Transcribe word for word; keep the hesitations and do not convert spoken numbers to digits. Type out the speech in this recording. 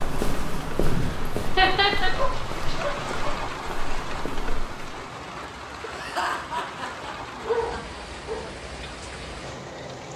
(no speech)